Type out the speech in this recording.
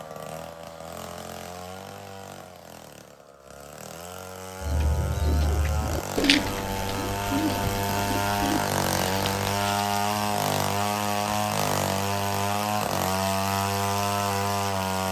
(no speech)